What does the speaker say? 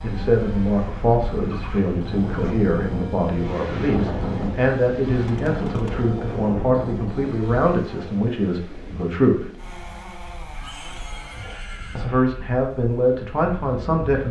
Instead of more falsehoods failing to cohere in the body of our beliefs, and that it is the essence of a truth to form part of the completely rounded system, which is the truth. Philosophers have been led to try to find some definition